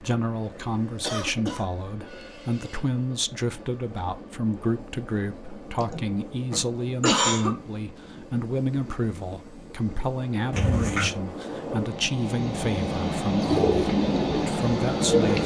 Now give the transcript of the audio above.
General conversation followed, and the twins drifted about from group to group, talking easily and fluently, and winning approval, compelling admiration, and achieving favor from all. From that slave